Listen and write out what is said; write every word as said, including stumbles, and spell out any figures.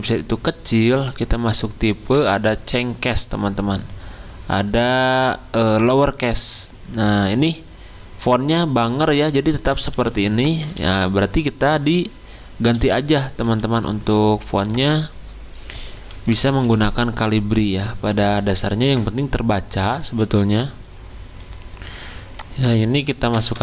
website itu kecil, kita masuk tipe ada cengkes teman-teman, ada uh, lowercase. Nah ini fontnya Banger ya, jadi tetap seperti ini ya, berarti kita diganti aja teman-teman. Untuk fontnya bisa menggunakan Calibri ya, pada dasarnya yang penting terbaca sebetulnya. Nah ini kita masukkan